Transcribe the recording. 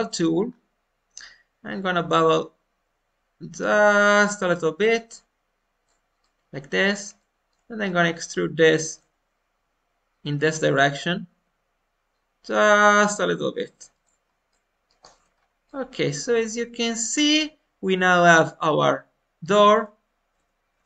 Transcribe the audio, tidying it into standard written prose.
tool. I'm gonna bubble just a little bit like this, and I'm gonna extrude this in this direction just a little bit. Okay, so as you can see, we now have our door